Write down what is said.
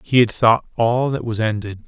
He had thought all that was ended.